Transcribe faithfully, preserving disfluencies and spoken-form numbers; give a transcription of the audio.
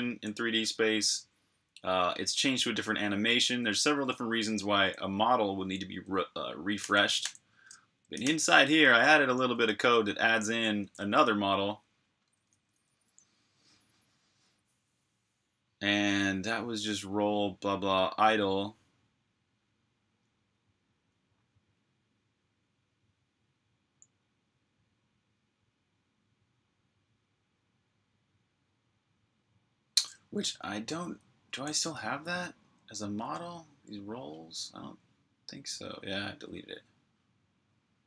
in three D space. Uh, it's changed to a different animation. There's several different reasons why a model would need to be re uh, refreshed. But inside here, I added a little bit of code that adds in another model. And that was just roll blah blah idle. Which I don't, do I still have that as a model? These rolls? I don't think so. Yeah, I deleted it.